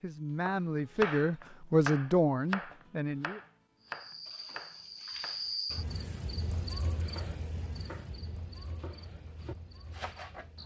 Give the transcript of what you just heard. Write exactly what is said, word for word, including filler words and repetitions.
His manly figure was adorned, and in